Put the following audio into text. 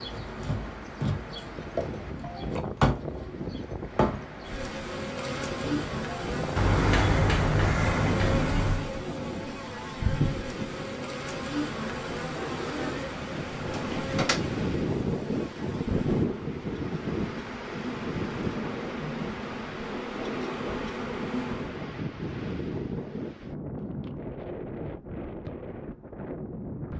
(no speech)